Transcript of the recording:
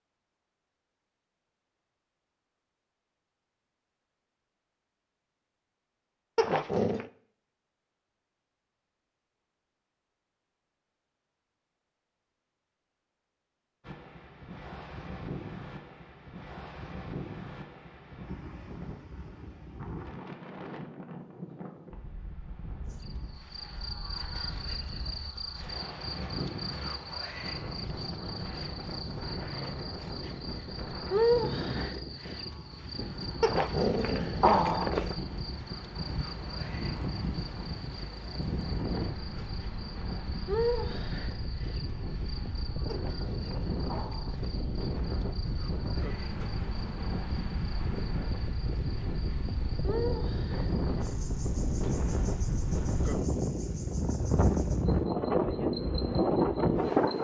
Go.